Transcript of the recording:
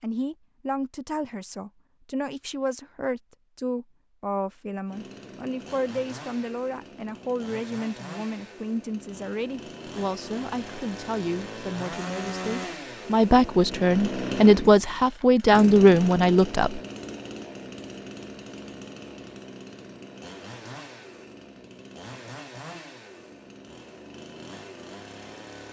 and he longed to tell her so, to know if she was hurt too. Oh, Philemon, only 4 days from the Laura, and a whole regiment of women acquaintances already. Well, sir, I couldn't tell you, said Morton nervously. My back was turned, and it was halfway down the room when I looked up.